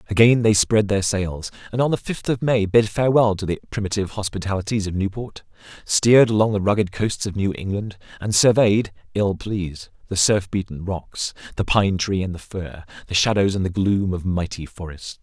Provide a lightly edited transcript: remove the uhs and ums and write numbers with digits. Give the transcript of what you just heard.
Again they spread their sails, and on the 5th of May bid farewell to the primitive hospitalities of Newport, steered along the rugged coasts of New England, and surveyed, ill-pleased, the surf-beaten rocks, the pine tree and the fir, the shadows and the gloom of mighty forests.